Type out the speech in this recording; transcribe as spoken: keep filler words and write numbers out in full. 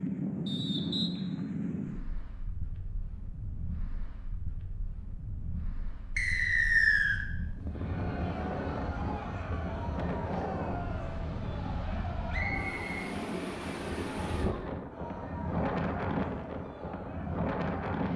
(no speech)